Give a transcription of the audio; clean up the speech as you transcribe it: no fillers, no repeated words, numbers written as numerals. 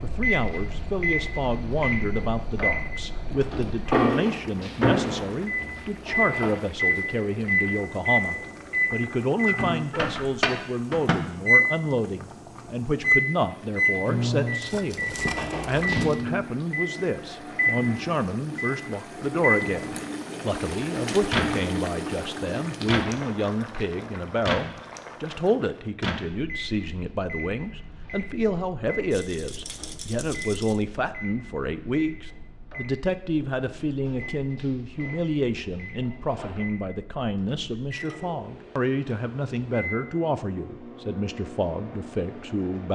For 3 hours, Phileas Fogg wandered about the docks, with the determination, if necessary, to charter a vessel to carry him to Yokohama. But he could only find vessels which were loading or unloading, and which could not, therefore, set sail. And what happened was this. Longshoreman first locked the door again. Luckily, a butcher came by just then, leading a young pig in a barrel. "Just hold it," he continued, seizing it by the wings, "and feel how heavy it is. Yet it was only fattened for 8 weeks." The detective had a feeling akin to humiliation in profiting by the kindness of Mr. Fogg. "Sorry to have nothing better to offer you," said Mr. Fogg to Fix, who